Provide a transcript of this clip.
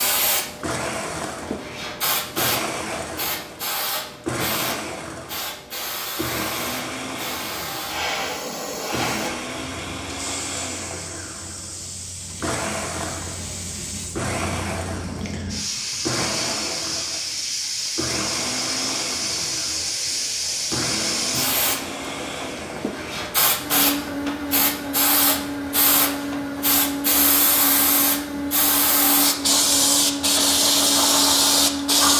(no speech)